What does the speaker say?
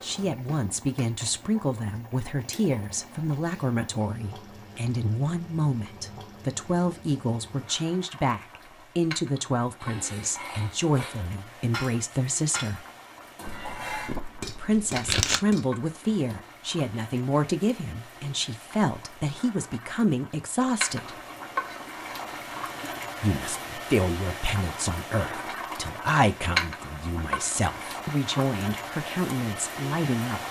She at once began to sprinkle them with her tears from the lacrimatory, and in one moment, the 12 eagles were changed back into the 12 princes and joyfully embraced their sister. The princess trembled with fear. She had nothing more to give him, and she felt that he was becoming exhausted. You must fulfill your penance on earth till I come for you myself, rejoined, her countenance lighting up.